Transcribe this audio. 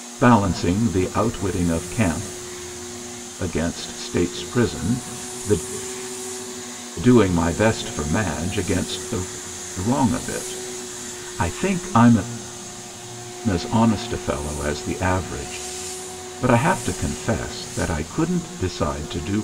balancing the outwitting of Camp against State's prison, the doing my best for Madge against the wrong of it. I think I'm as honest a fellow as the average, but I have to confess that I couldn't decide to do